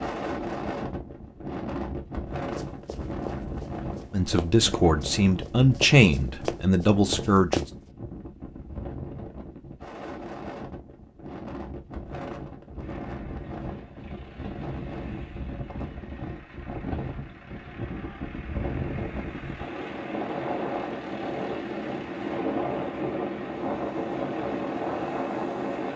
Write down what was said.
Elements of discord seemed unchained, and the double scourge